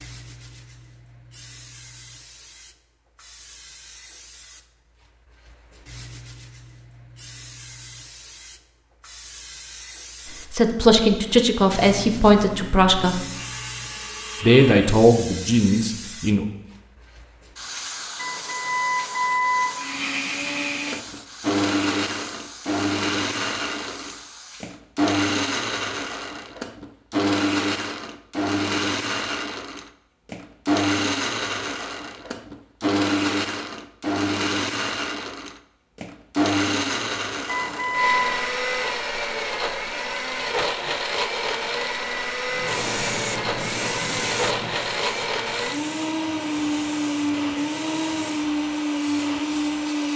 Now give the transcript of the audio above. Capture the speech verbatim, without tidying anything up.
said Plushkin to Chichikov as he pointed to Proshka. There they told the jinns in